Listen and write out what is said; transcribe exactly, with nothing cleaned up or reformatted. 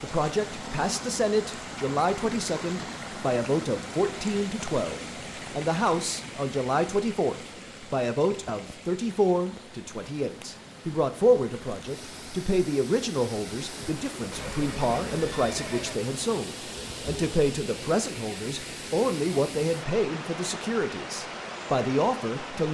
The project passed the Senate July twenty-second by a vote of fourteen to twelve, and the House on July twenty-fourth by a vote of thirty-four to twenty-eight. He brought forward a project to pay the original holders the difference between par and the price at which they had sold, and to pay to the present holders only what they had paid for the securities. By the offer to